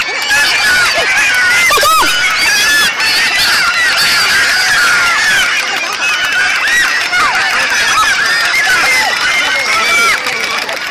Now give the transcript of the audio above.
(no speech)